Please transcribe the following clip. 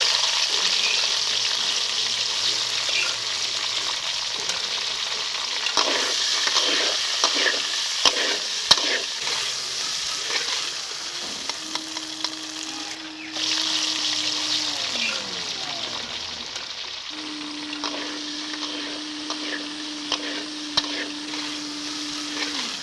(no speech)